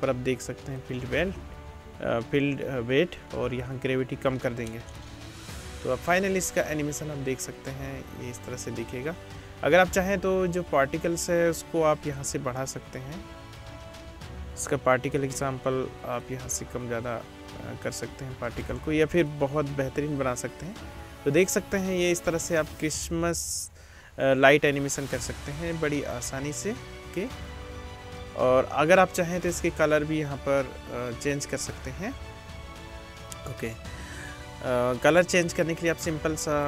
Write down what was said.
पर आप देख सकते हैं फील्ड वेट, और यहाँ ग्रेविटी कम कर देंगे तो अब फाइनली इसका एनिमेशन आप देख सकते हैं, ये इस तरह से दिखेगा। अगर आप चाहें तो जो पार्टिकल्स है उसको आप यहाँ से बढ़ा सकते हैं, इसका पार्टिकल एग्जाम्पल आप यहाँ से कम ज़्यादा कर सकते हैं पार्टिकल को, या फिर बहुत बेहतरीन बना सकते हैं। तो देख सकते हैं ये इस तरह से आप क्रिसमस लाइट एनिमेशन कर सकते हैं बड़ी आसानी से के। और अगर आप चाहें तो इसके कलर भी यहाँ पर चेंज कर सकते हैं। ओके, कलर चेंज करने के लिए आप सिंपल सा